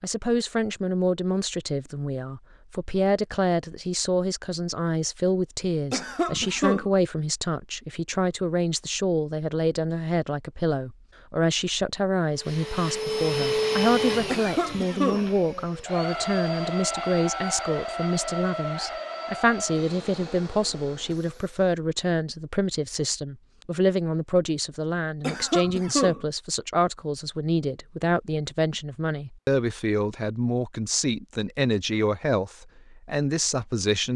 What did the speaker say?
I suppose Frenchmen are more demonstrative than we are, for Pierre declared that he saw his cousin's eyes fill with tears as she shrank away from his touch if he tried to arrange the shawl they had laid under her head like a pillow, or as she shut her eyes when he passed before her. I hardly recollect more than one walk after our return under Mr. Gray's escort from Mr. Lavins. I fancy that if it had been possible, she would have preferred a return to the primitive system of living on the produce of the land and exchanging the surplus for such articles as were needed, without the intervention of money. Durbeyfield had more conceit than energy or health, and this supposition